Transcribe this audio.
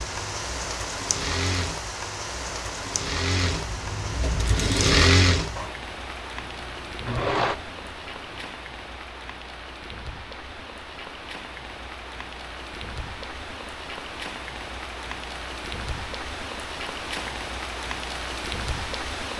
(no speech)